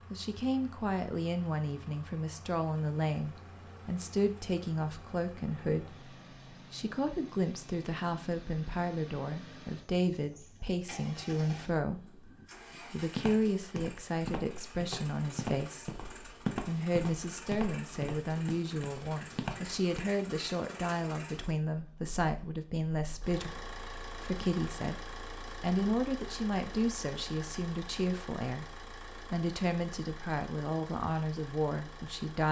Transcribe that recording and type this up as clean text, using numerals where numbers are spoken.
She came quietly in one evening from a stroll in the lane, and stood taking off cloak and hood. She caught a glimpse through the half-open parlour door of David pacing to and fro, with a curiously excited expression on his face, and heard Mrs. Sterling say with unusual warmth, if she had heard the short dialogue between them, the sight would have been less bitter, for Kitty said, and in order that she might do so she assumed a cheerful air, and determined to depart with all the honours of war if she died